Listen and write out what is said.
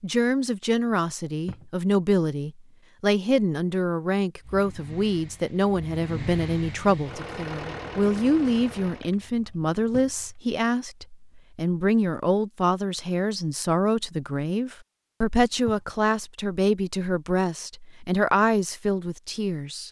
Germs of generosity, of nobility, lay hidden under a rank growth of weeds that no one had ever been at any trouble to clear away. "Will you leave your infant motherless," he asked, "and bring your old father's hairs in sorrow to the grave?" Perpetua clasped her baby to her breast, and her eyes filled with tears.